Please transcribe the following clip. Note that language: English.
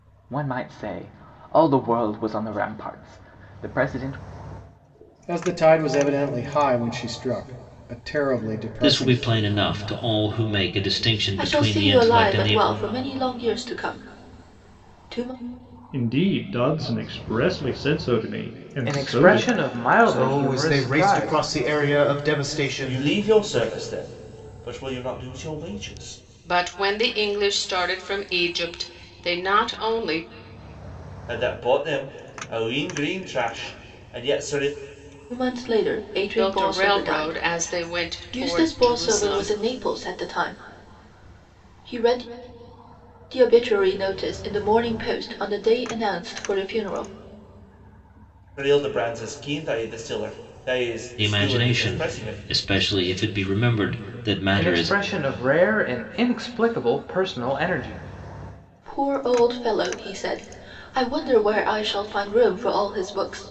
One might say all the world was on the ramparts. The president... As the tide was evidently high when she struck, a terribly depressing... This will be plain enough to all who make a distinction between the intellect and the... I shall see you alive and well for many long years to come. Indeed, Dodson expressly said so to me. An expression of mildly humorous pride. As they raced across the area of devastation... You leave your service then, but will you not lose your wages? But when the English started from Egypt, they not only... And that bought them a lean green trash, and yet, sorry... 2 months later, Adrian built a railroad as they went towards Eustace Bolsover was in Naples at the time. He read the obituary notice in the Morning Post on the day announced for the funeral. The imagination, especially if it be remembered that matter is... An expression of rare and inexplicable personal energy. Poor old fellow, he said. I wonder where I shall find room for all his books.